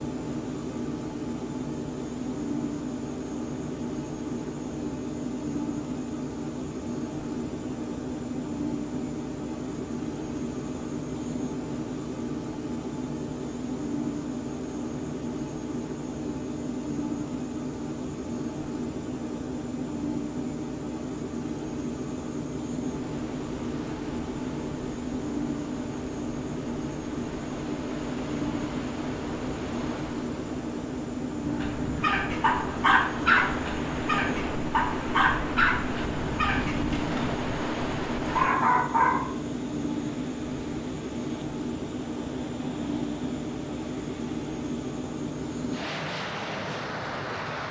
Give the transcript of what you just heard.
(no speech)